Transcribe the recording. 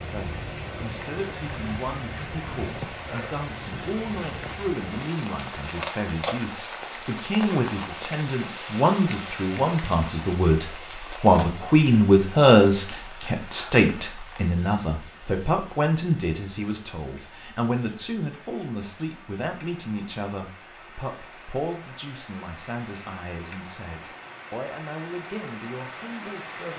Instead of keeping one happy court and dancing all night through in the moonlight as is fairies' use, the king with his attendants wandered through one part of the wood, while the queen with hers kept state in another. So Puck went and did as he was told, and when the two had fallen asleep without meeting each other, Puck poured the juice in Lysander's eyes and said, "Boy, and I will again be your humble servant."